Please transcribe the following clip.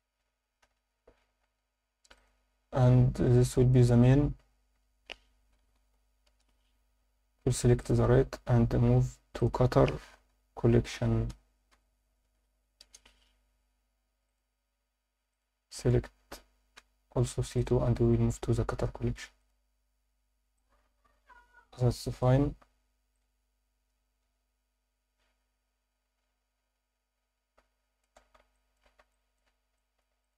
and this will be the main. We'll select the right and move to Qatar collection. Select also C2 and we will move to the Qatar collection. That's fine.